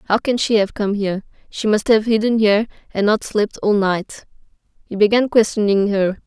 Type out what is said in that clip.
How can she have come here? She must have hidden here and not slept all night. He began questioning her.